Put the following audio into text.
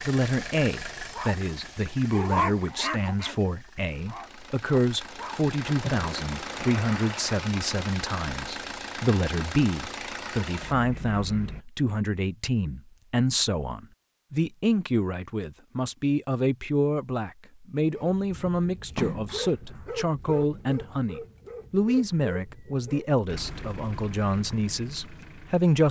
The letter A, that is, the Hebrew letter which stands for A, occurs 42,377 times, the letter B 35,218, and so on. The ink you write with must be of a pure black, made only from a mixture of soot, charcoal, and honey. Louise Merrick was the eldest of Uncle John's nieces, having just